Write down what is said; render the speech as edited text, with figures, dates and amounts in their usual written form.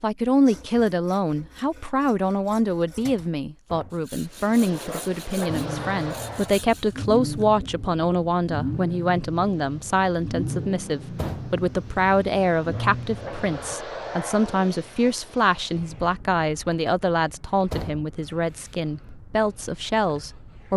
If I could only kill it alone, how proud Onawandah would be of me, thought Reuben, burning for the good opinion of his friend. But they kept a close watch upon Onawandah when he went among them, silent and submissive, but with the proud air of a captive prince, and sometimes a fierce flash in his black eyes when the other lads taunted him with his red skin. Belts of shells,